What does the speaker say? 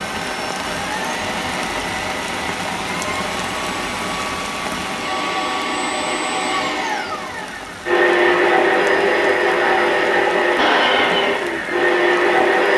(no speech)